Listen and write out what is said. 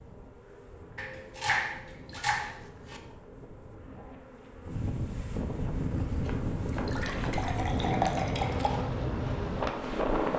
(no speech)